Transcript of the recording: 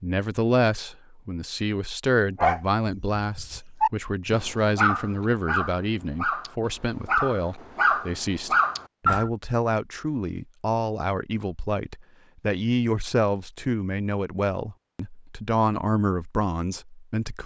Nevertheless, when the sea was stirred by violent blasts, which were just rising from the rivers about evening, forespent with toil, they ceased. And I will tell out truly all our evil plight, that ye yourselves too may know it well. To don armor of bronze, and to